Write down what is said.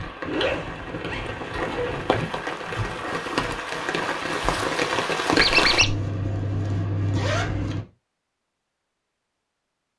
(no speech)